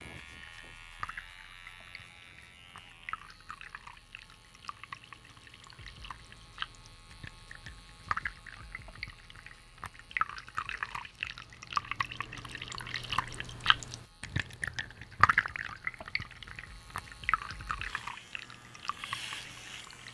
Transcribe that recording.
(no speech)